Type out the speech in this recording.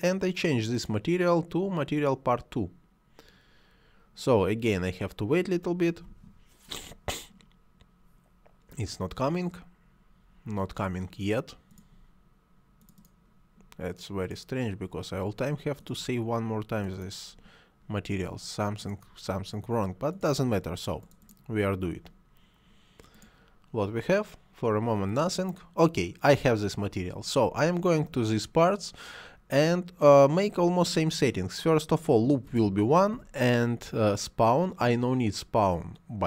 and I change this material to material part 2. So again, I have to wait a little bit. It's not coming yet. That's very strange, because I all time have to say one more time this material. Something wrong, but doesn't matter, so we are do it. What we have? For a moment, nothing. Okay, I have this material, so I am going to these parts and make almost same settings. First of all, loop will be 1, and spawn, I no need spawn by